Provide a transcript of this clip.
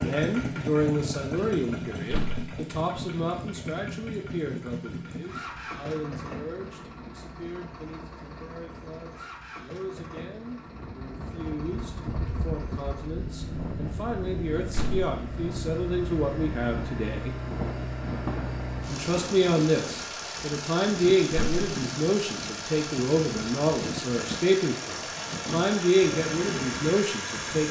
Then, during the Silurian period, the tops of mountains gradually appeared above the waves, islands emerged, disappeared beneath temporary floods, rose again, were fused to form continents, and finally the Earth's geography settled into what we have today. And trust me on this, for the time being, get rid of these notions of taking over the Nautilus or escaping from it. For the time being, get rid of these notions of taking